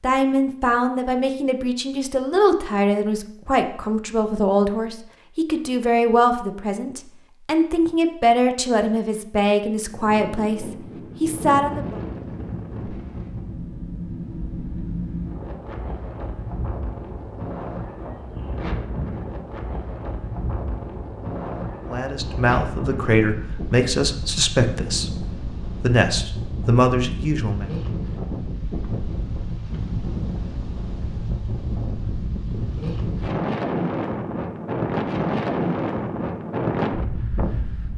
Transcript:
Diamond found that by making the breeching just a little tighter than was quite comfortable for the old horse, he could do very well for the present, and thinking it better to let him have his bag in this quiet place, he sat on the box. The latticed mouth of the crater makes us suspect this. The nest, the mother's usual mouth.